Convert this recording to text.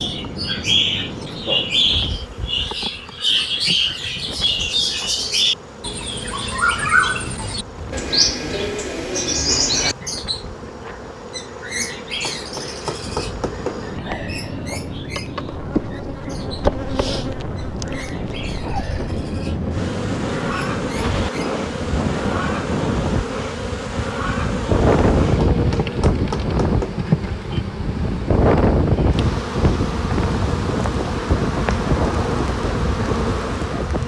(no speech)